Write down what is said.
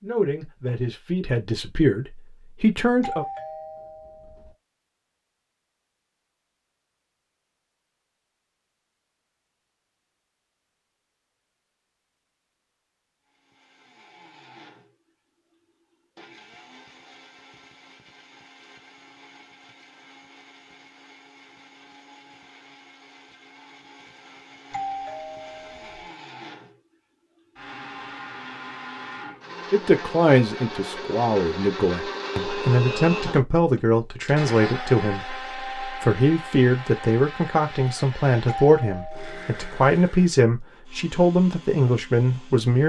Noting that his feet had disappeared, he turned up. It declines into squalid neglect. In an attempt to compel the girl to translate it to him, for he feared that they were concocting some plan to thwart him, and to quiet and appease him, she told him that the Englishman was merely